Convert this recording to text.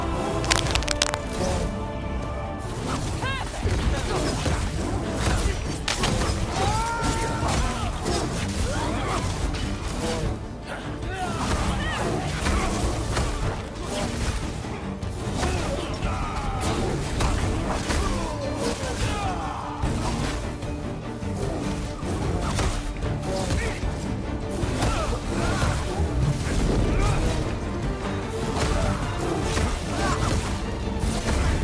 (no speech)